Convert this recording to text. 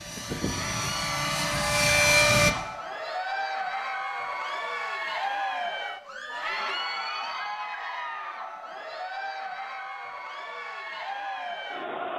(no speech)